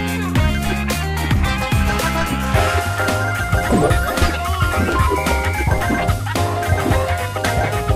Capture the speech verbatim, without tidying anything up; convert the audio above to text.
(no speech)